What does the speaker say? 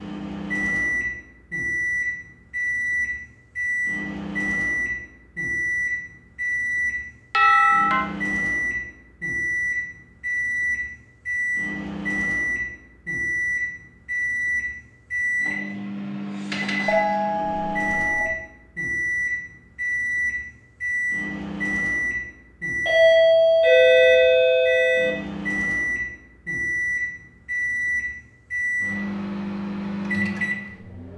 (no speech)